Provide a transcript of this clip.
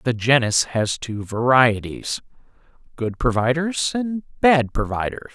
The genus has two varieties, good providers and bad providers.